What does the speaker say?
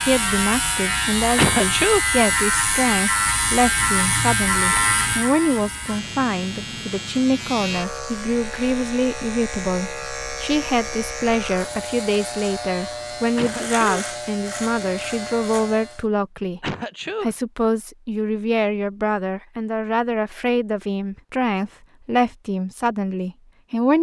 He had been active, and as his True. yet his strength left him suddenly, and when he was confined to the chimney corner, he grew grievously irritable. She had displeasure a few days later, when with Ralph and his mother she drove over to Lockley. True. I suppose you revere your brother and are rather afraid of him. Strength left him suddenly, and when